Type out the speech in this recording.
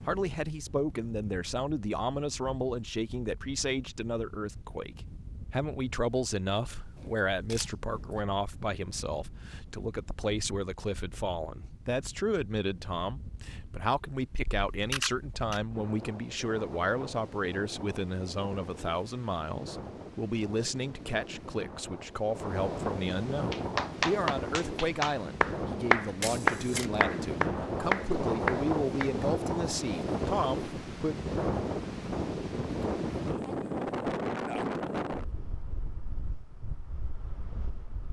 Hardly had he spoken than there sounded the ominous rumble and shaking that presaged another earthquake. "Haven't we troubles enough?" Whereat Mr. Parker went off by himself to look at the place where the cliff had fallen. "That's true," admitted Tom. "But how can we pick out any certain time when we can be sure that wireless operators within a zone of 1,000 miles will be listening to catch clicks which call for help from the unknown? We are on Earthquake Island." He gave the longitude and latitude. "Come quickly, or we will be engulfed in the sea. Tom, quick."